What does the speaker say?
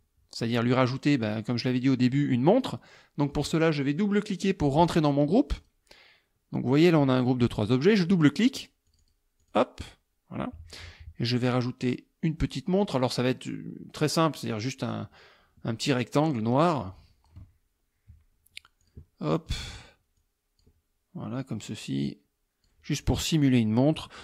c'est-à-dire lui rajouter, comme je l'avais dit au début, une montre. Donc pour cela, je vais double-cliquer pour rentrer dans mon groupe. Donc vous voyez, là on a un groupe de 3 objets, je double-clique, hop, voilà, et je vais rajouter une petite montre. Alors ça va être très simple, c'est-à-dire juste un petit rectangle noir, hop, voilà, comme ceci, juste pour simuler une montre.